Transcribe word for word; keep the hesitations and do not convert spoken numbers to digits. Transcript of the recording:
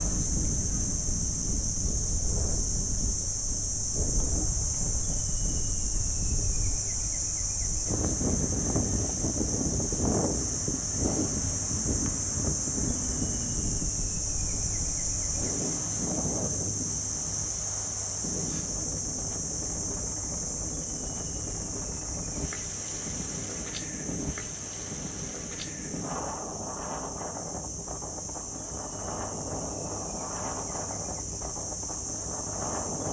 (no speech)